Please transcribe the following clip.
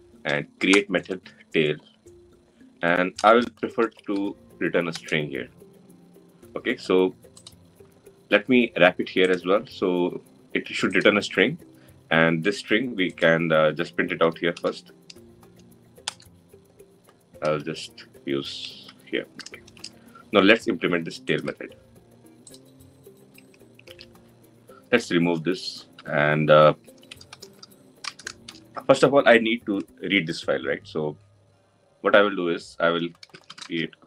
and create method tail, and I will prefer to return a string here. Okay, so let me wrap it here as well. So it should return a string, and this string we can just print it out here first. I'll just use here. Okay. Now let's implement this tail method. Let's remove this, and first of all I need to read this file, right? So what I will do is I will create a